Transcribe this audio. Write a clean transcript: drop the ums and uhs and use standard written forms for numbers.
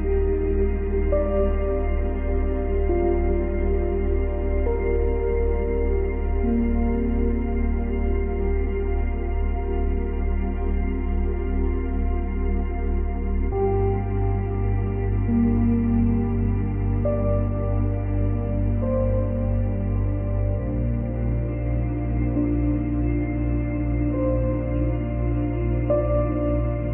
(no speech)